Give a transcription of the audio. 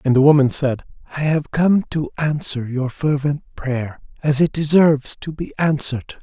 And the woman said, I have come to answer your fervent prayer, as it deserves to be answered.